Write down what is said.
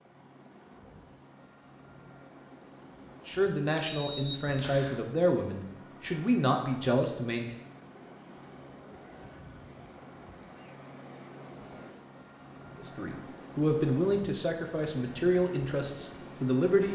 Sure, the national enfranchisement of their women, should we not be jealous to maintain? History, who have been willing to sacrifice material interests for the liberty